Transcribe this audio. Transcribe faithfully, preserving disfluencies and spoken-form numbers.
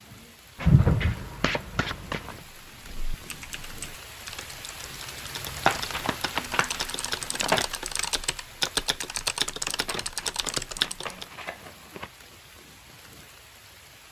(no speech)